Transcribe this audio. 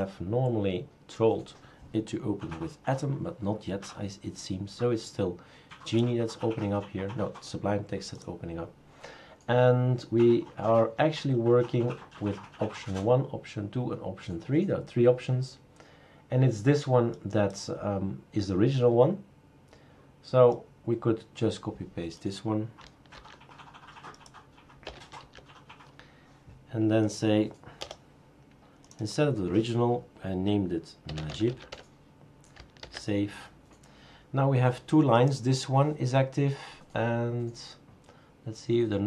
I've normally told it to open with Atom, but not yet, it seems. So it's still Genie that's opening up here. No, Sublime Text that's opening up. And we are actually working with option 1, option 2, and option 3. There are 3 options. And it's this one that is the original one. So we could just copy paste this one. And then say, instead of the original, I named it Najib. Save. Now we have 2 lines. This one is active, and let's see if they're